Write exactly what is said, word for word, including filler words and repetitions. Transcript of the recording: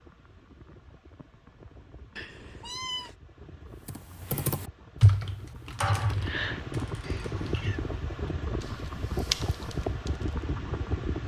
(no speech)